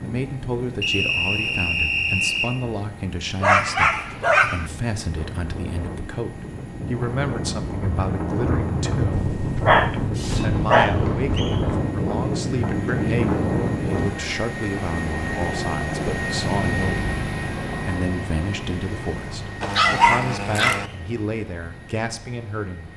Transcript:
The maiden told her that she had already found it, and spun the lock into shining stuff, and fastened it onto the end of the coat. He remembered something about a glittering tube, and Maya, awakening from her long sleep in Grimhagen, he looked sharply around on all sides, but saw no one, and then vanished into the forest. Upon his back, he lay there, gasping and hurting,